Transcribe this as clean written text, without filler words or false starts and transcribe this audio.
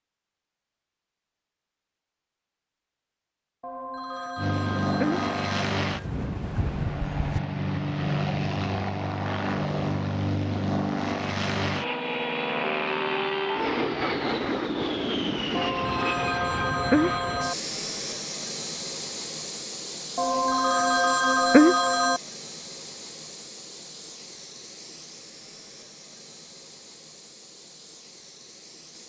Mhm. Mhm. Mhm.